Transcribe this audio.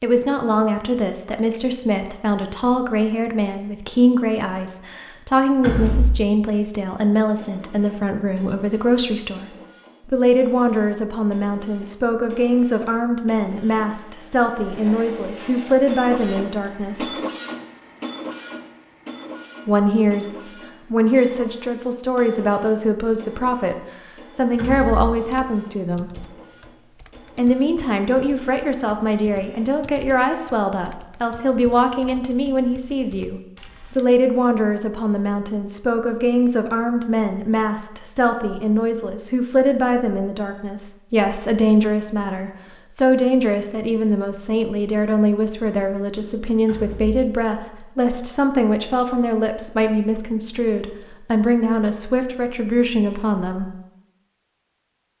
It was not long after this that Mr. Smith found a tall, gray-haired man with keen gray eyes talking with Mrs. Jane Blaisdell and Millicent in the front room over the grocery store. Belated wanderers upon the mountain spoke of gangs of armed men, masked, stealthy, and noiseless, who flitted by them in the darkness. One hears such dreadful stories about those who oppose the prophet. Something terrible always happens to them. In the meantime, don't you fret yourself, my dearie, and don't get your eyes swelled up, else he'll be walking into me when he sees you. Belated wanderers upon the mountain spoke of gangs of armed men, masked, stealthy, and noiseless, who flitted by them in the darkness. Yes, a dangerous matter. So dangerous that even the most saintly dared only whisper their religious opinions with bated breath, lest something which fell from their lips might be misconstrued, and bring down a swift retribution upon them.